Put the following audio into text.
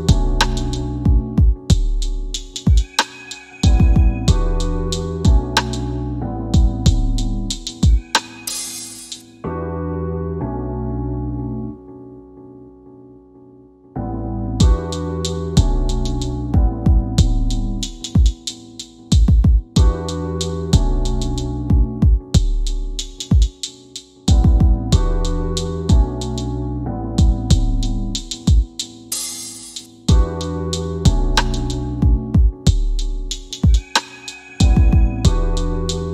(no speech)